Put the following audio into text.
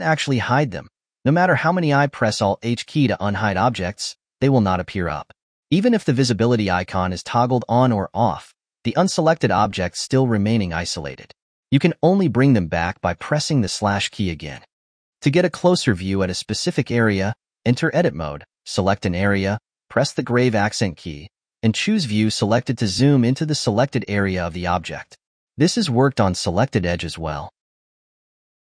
actually hide them. No matter how many I press Alt-H key to unhide objects, they will not appear up. Even if the visibility icon is toggled on or off, the unselected objects still remaining isolated. You can only bring them back by pressing the slash key again. To get a closer view at a specific area, enter Edit Mode, select an area, press the grave accent key, and choose View Selected to zoom into the selected area of the object. This is worked on selected edge as well.